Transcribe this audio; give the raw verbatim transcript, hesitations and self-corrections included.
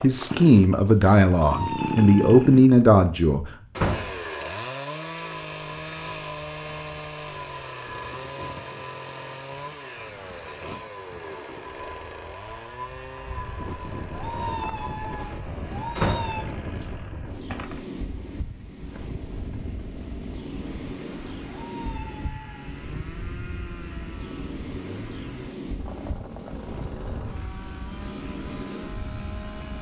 His scheme of a dialogue in the opening adagio